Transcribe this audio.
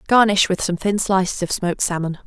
Garnish with some thin slices of smoked salmon.